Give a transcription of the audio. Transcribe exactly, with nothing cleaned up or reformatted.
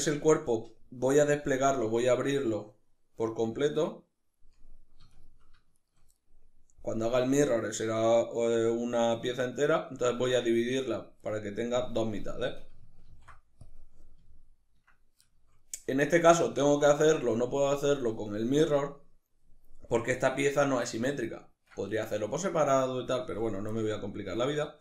el cuerpo, voy a desplegarlo, voy a abrirlo por completo. Cuando haga el mirror será una pieza entera, entonces voy a dividirla para que tenga dos mitades. En este caso tengo que hacerlo, no puedo hacerlo con el mirror porque esta pieza no es simétrica. Podría hacerlo por separado y tal, pero bueno, no me voy a complicar la vida.